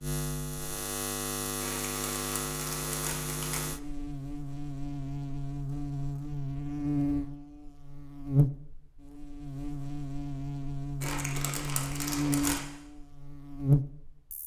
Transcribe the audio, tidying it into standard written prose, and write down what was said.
(no speech)